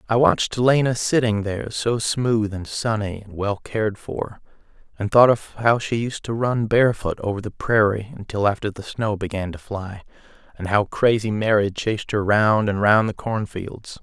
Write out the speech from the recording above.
I watched Lena sitting there so smooth and sunny and well cared for, and thought of how she used to run barefoot over the prairie until after the snow began to fly, and how Crazy Mary chased her round and round the cornfields.